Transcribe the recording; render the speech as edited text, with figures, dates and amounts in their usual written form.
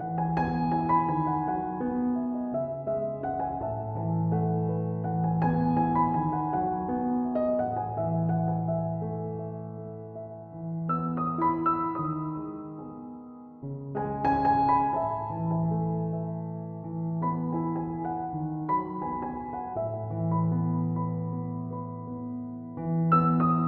(no speech)